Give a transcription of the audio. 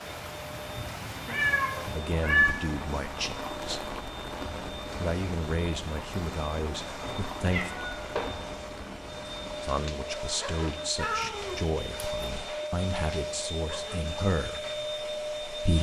Again, bedewed my cheeks, and I even raised my humid eyes with thankfulness. The sun which bestowed such joy upon me, mine had its source in her.